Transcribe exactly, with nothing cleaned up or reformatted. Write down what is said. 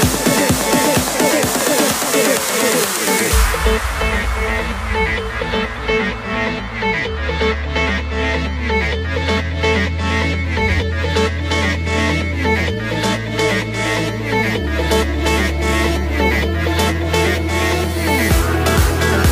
(no speech)